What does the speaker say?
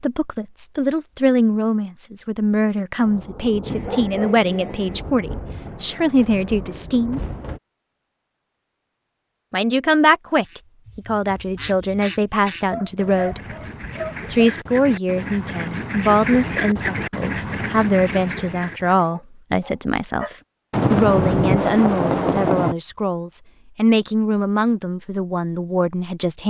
The booklets, the little thrilling romances where the murder comes at page 15 and the wedding at page 40. Surely they're due to Steam. "Mind you come back quick," he called after the children as they passed out into the road. 70 years and 10, baldness and spectacles have their advantages after all, I said to myself, rolling and unrolling several other scrolls, and making room among them for the one the warden had just